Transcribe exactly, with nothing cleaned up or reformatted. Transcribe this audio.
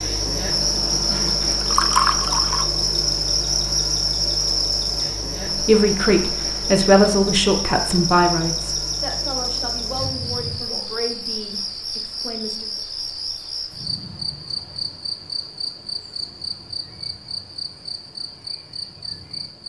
Every creek, as well as all the shortcuts and byroads. That fellow shall be well rewarded for his brave deed, exclaimed Mister